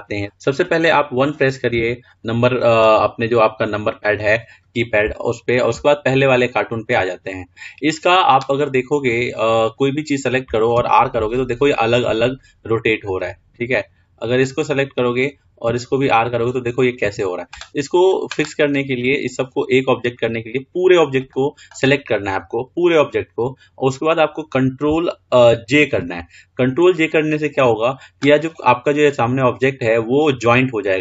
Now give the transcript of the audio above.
हैं। सबसे पहले आप 1 प्रेस करिए, नंबर अपने जो आपका नंबर पैड है कीपैड उस पे, और उसके बाद पहले वाले कार्टून पे आ जाते हैं। इसका आप अगर देखोगे कोई भी चीज सेलेक्ट करो और R करोगे तो देखो ये अलग अलग रोटेट हो रहा है, ठीक है। अगर इसको सेलेक्ट करोगे और इसको भी R करोगे तो देखो ये कैसे हो रहा है। इसको फिक्स करने के लिए, इस सबको एक ऑब्जेक्ट करने के लिए पूरे ऑब्जेक्ट को सेलेक्ट करना है आपको, पूरे ऑब्जेक्ट को, और उसके बाद आपको कंट्रोल J करना है। कंट्रोल J करने से क्या होगा, या जो आपका जो सामने ऑब्जेक्ट है वो ज्वाइंट हो जाएगा।